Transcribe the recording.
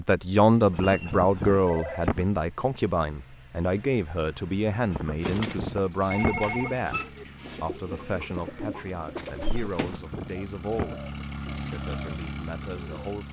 that yonder black-browed girl had been thy concubine, and I gave her to be a handmaiden to Sir Brian the Buggy Bear, after the fashion of patriarchs and heroes of the days of old, who set us in these matters a whole